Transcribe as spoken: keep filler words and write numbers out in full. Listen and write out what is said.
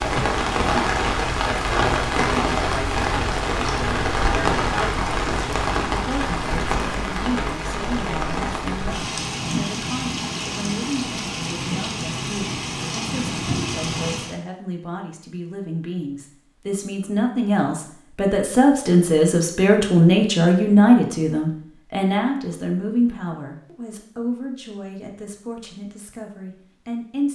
Bodies to be living beings. This means nothing else but that substances of spiritual nature are united to them and act as their moving power. I was overjoyed at this fortunate discovery and